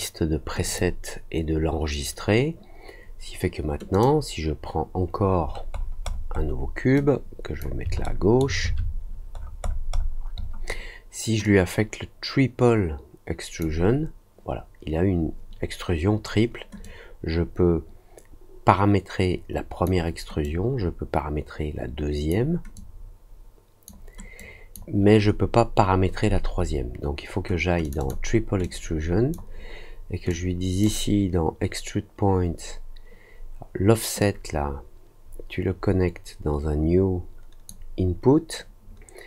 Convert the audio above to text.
liste de presets et de l'enregistrer. Ce qui fait que maintenant, si je prends encore un nouveau cube, que je vais mettre là à gauche, si je lui affecte le triple extrusion, voilà, il a une extrusion triple. Je peux paramétrer la première extrusion, je peux paramétrer la deuxième, mais je peux pas paramétrer la troisième. Donc il faut que j'aille dans triple extrusion et que je lui dise ici dans extrude point, l'offset là, tu le connectes dans un new input